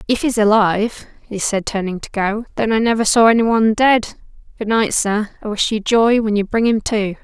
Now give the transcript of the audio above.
If he's alive, he said, turning to go, then I never saw anyone dead. Good night, sir. I wish you joy when you bring him to.